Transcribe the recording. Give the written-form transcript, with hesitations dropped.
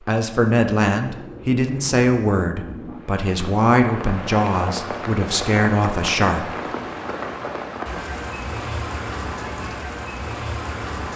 As for Ned Land, he didn't say a word, but his wide-open jaws would have scared off a shark.